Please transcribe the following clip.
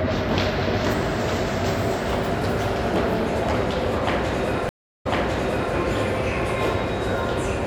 (no speech)